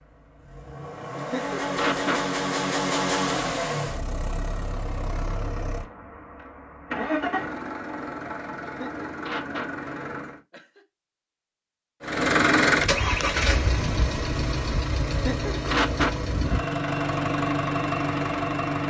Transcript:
(no speech)